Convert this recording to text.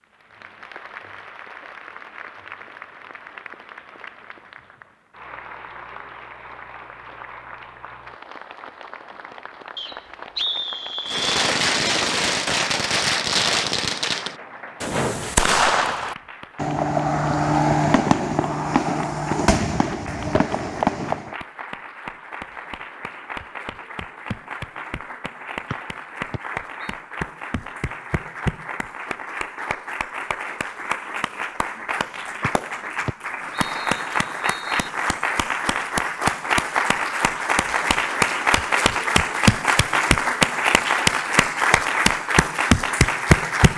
(no speech)